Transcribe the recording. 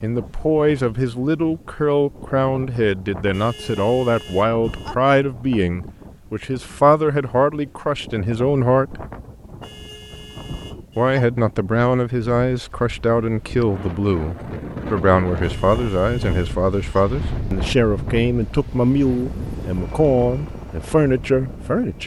In the poise of his little curl-crowned head did there not sit all that wild pride of being, which his father had hardly crushed in his own heart? Why had not the brown of his eyes crushed out and killed the blue? For brown were his father's eyes and his father's father's. And the sheriff came and took my mule and my corn and furniture.